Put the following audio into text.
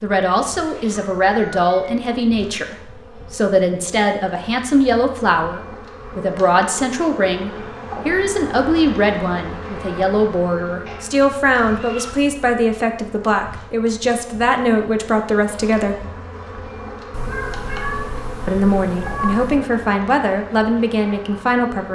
The red also is of a rather dull and heavy nature, so that instead of a handsome yellow flower with a broad central ring, here is an ugly red one with a yellow border. Steele frowned, but was pleased by the effect of the black. It was just that note which brought the rest together. But in the morning, and hoping for fine weather, Levin began making final preparations